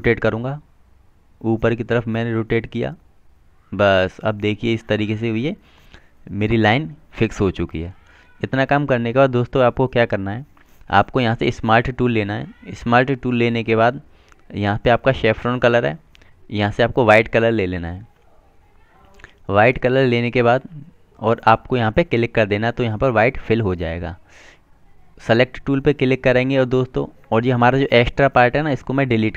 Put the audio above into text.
Rotate करूँगा, ऊपर की तरफ मैंने रोटेट किया, बस अब देखिए इस तरीके से ये मेरी लाइन फिक्स हो चुकी है। इतना काम करने के बाद दोस्तों आपको क्या करना है, आपको यहाँ से स्मार्ट टूल लेना है। स्मार्ट टूल लेने के बाद यहाँ पे आपका शेफ्रॉन कलर है, यहाँ से आपको वाइट कलर ले लेना है। वाइट कलर लेने के बाद और आपको यहाँ पे क्लिक कर देना, तो यहाँ पर वाइट फिल हो जाएगा। सेलेक्ट टूल पे क्लिक करेंगे और दोस्तों और ये हमारा जो एक्स्ट्रा पार्ट है ना, इसको मैं डिलीट